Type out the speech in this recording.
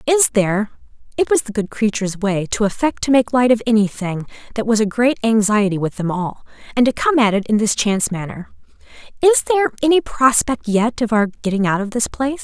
Is there? It was the good creature's way to affect to make light of anything that was a great anxiety with them all, and to come at it in this chance manner. Is there any prospect yet of our getting out of this place?